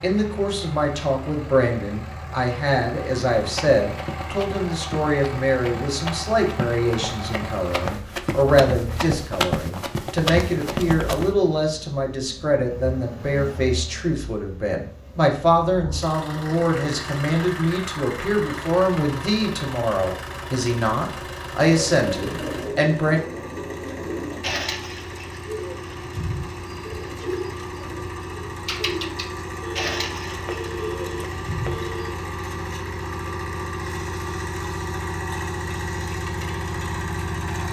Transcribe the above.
In the course of my talk with Brandon, I had, as I have said, told him the story of Mary with some slight variations in coloring, or rather discoloring, to make it appear a little less to my discredit than the bare-faced truth would have been. My Father and Sovereign Lord has commanded me to appear before him with thee tomorrow, is he not? I assented, and